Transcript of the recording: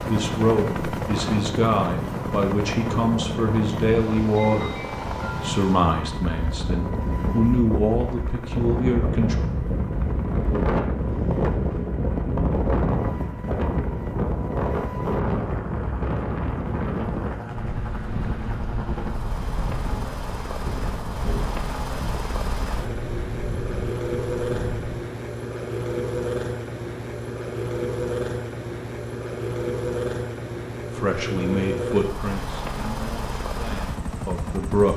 This rope is his guide by which he comes for his daily water, surmised Manston, who knew all the peculiar control. Freshly made footprints of the brook